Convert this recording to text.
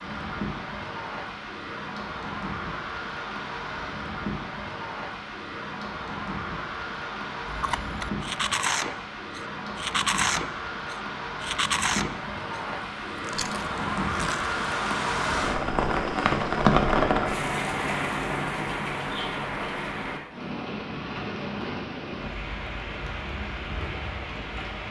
(no speech)